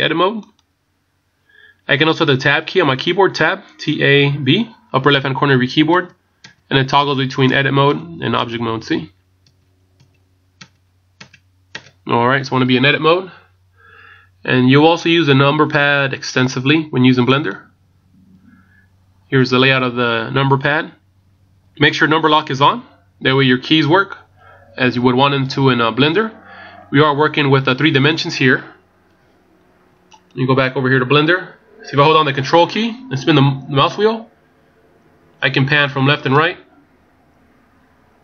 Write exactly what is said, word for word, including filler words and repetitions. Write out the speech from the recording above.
edit mode. I can also the tab key on my keyboard, tab, T A B, upper left hand corner of your keyboard, and then toggle between edit mode and object mode, see? Alright, so I want to be in edit mode. And you'll also use the number pad extensively when using Blender. Here's the layout of the number pad. Make sure number lock is on. That way your keys work as you would want them to in uh, Blender. We are working with uh, three dimensions here. You go back over here to Blender. See, if I hold on the control key and spin the mouse wheel, I can pan from left and right.